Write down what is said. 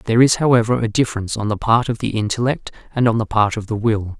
There is, however, a difference on the part of the intellect and on the part of the will.